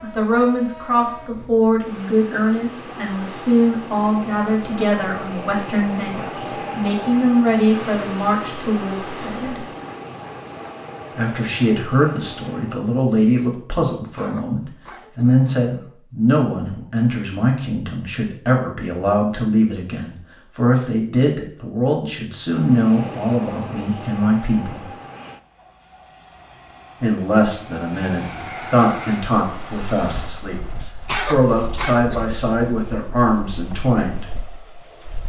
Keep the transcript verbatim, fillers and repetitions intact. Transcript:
The Romans crossed the ford in good earnest, and were soon all gathered together on the western bank, making them ready for the march to Wulstead. After she had heard the story, the little lady looked puzzled for a moment, and then said, "No one who enters my kingdom should ever be allowed to leave it again, for if they did, the world should soon know all about me and my people." In less than a minute, Dot and Tot were fast asleep, curled up side by side with their arms entwined.